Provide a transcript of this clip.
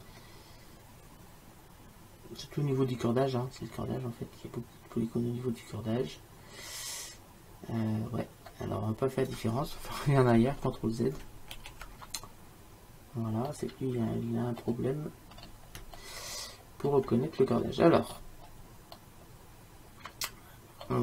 Surtout au niveau du cordage, hein. C'est le cordage en fait, il y a beaucoup de polygones au niveau du cordage. Ouais, alors on va pas faire la différence, on va faire en arrière, CTRL Z. Voilà, c'est qu'il y a un problème pour reconnaître le cordage. Alors,